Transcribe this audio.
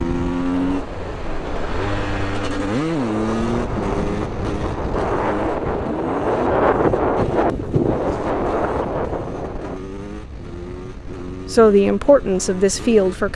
So the importance of this field for